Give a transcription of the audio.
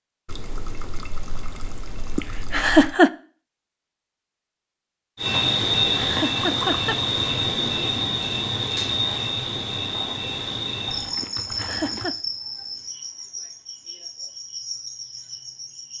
(no speech)